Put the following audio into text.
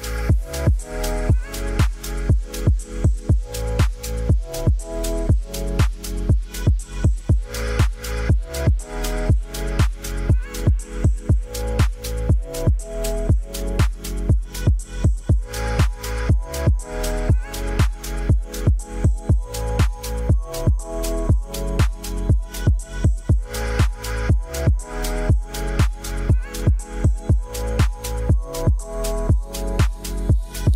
(no speech)